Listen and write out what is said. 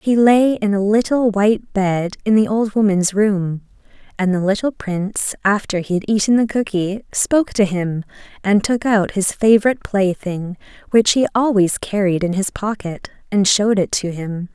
He lay in a little white bed in the old woman's room, and the little prince, after he had eaten the cookie, spoke to him and took out his favorite plaything, which he always carried in his pocket, and showed it to him.